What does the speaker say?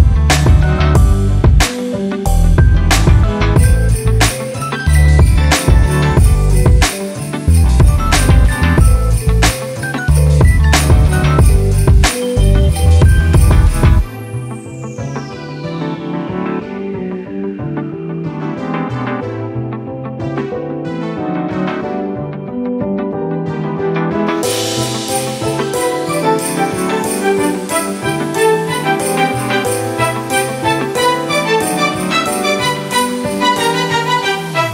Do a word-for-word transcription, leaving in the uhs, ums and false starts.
(no speech)